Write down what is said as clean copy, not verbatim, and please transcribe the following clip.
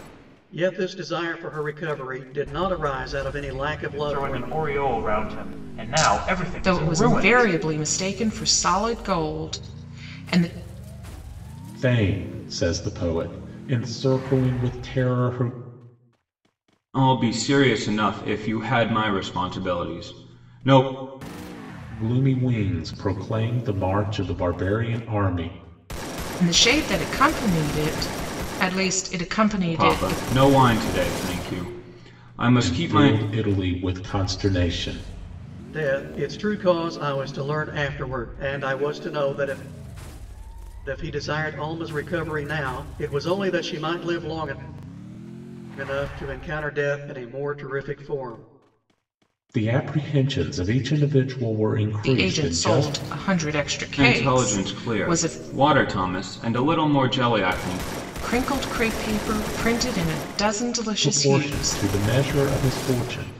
Yet this desire for her recovery did not arise out of any lack of love. Throwing an aureole around him, and now everything though it was ruined. Invariably mistaken for solid gold. And the Thane, says the poet, encircling with terror her... I'll be serious enough if you had my responsibilities. Nope. Gloomy wings proclaimed the march of the barbarian army. And the shape that accompanied it, at least it accompanied Papa, it... no wine today, thank you. I must keep my... Italy with consternation. Dad, its true cause I was to learn afterward, and I was to know that if he desired Alma's recovery now, it was only that she might live long enough to encounter death in a more terrific form. The apprehensions of each individual were increased. The agent sold 100 extra cakes. Intelligence clear. Was it water, Thomas, and a little more jelly, I think. Crinkled crepe paper printed in a dozen delicious hues. To the measure of his fortune.